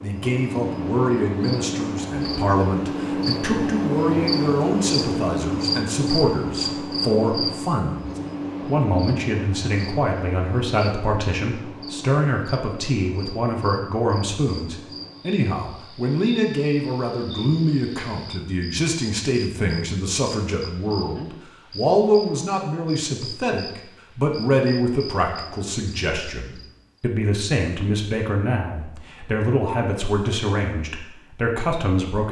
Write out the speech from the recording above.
They gave up worrying ministers and Parliament and took to worrying their own sympathizers and supporters for fun. One moment she had been sitting quietly on her side of the partition, stirring her cup of tea with one of her Gorham spoons. Anyhow, when Lena gave a rather gloomy account of the existing state of things in the suffragette world, Waldo was not merely sympathetic, but ready with a practical suggestion. It could be the same to Miss Baker now. Their little habits were disarranged, their customs broken